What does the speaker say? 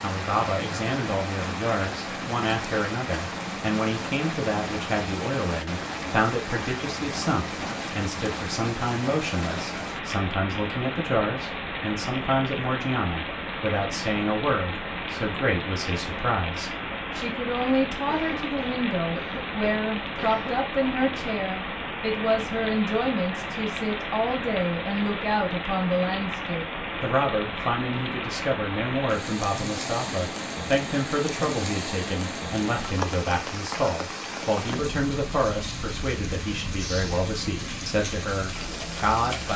Ali Baba examined all the other jars, one after another, and when he came to that which had the oil in, found it prodigiously sunk, and stood for some time motionless, sometimes looking at the jars, and sometimes at Morgiana, without saying a word, so great was his surprise. She could only totter to the window, where, propped up in her chair, it was her enjoyment to sit all day and look out upon the landscape. The robber, finding he could discover no more from Baba Mustapha, thanked him for the trouble he had taken, and left him to go back to the stall, while he returned to the forest, persuaded that he should be very well received. He said to her, "God, by